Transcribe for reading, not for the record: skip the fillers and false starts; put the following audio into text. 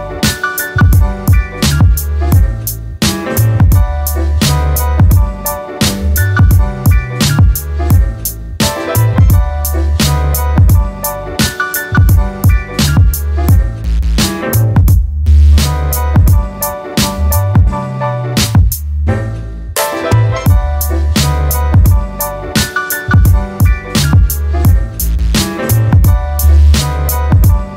(no speech)